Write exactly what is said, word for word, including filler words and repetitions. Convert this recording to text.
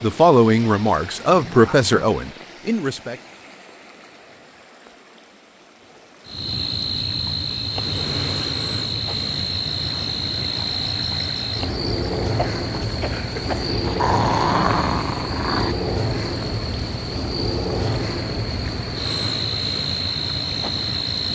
The following remarks of Professor Owen in respect